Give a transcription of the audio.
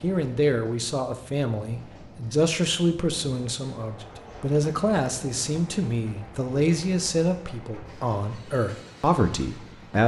Here and there we saw a family industriously pursuing some object, but as a class they seemed to me the laziest set of people on earth. Poverty